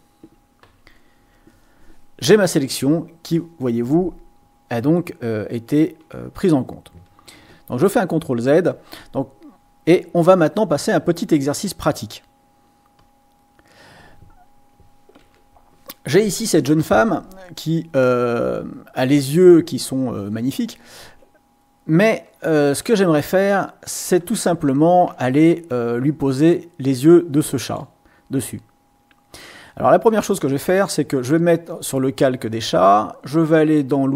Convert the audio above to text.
j'ai ma sélection qui, voyez-vous, a donc été prise en compte. Donc je fais un CTRL Z, et on va maintenant passer à un petit exercice pratique. J'ai ici cette jeune femme qui a les yeux qui sont magnifiques, mais ce que j'aimerais faire, c'est tout simplement aller lui poser les yeux de ce chat dessus. Alors la première chose que je vais faire, c'est que je vais mettre sur le calque des chats, je vais aller dans